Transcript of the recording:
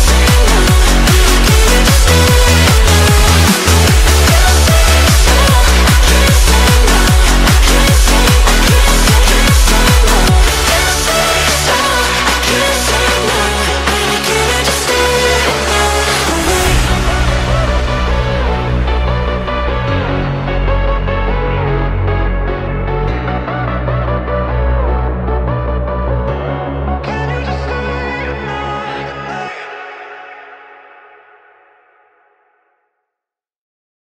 (no speech)